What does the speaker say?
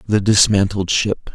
The dismantled ship,